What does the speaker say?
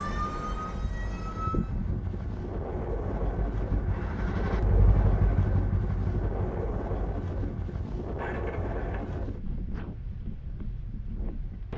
(no speech)